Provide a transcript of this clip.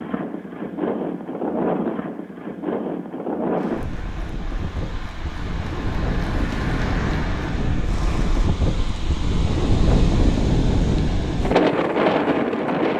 (no speech)